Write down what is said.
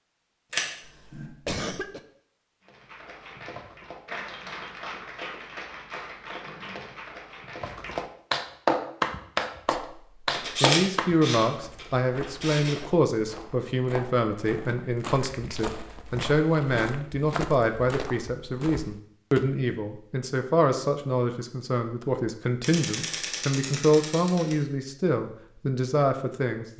In these few remarks, I have explained the causes of human infirmity and inconstancy, and shown why men do not abide by the precepts of reason, good and evil, insofar as such knowledge is concerned with what is contingent, can be controlled far more easily still than desire for things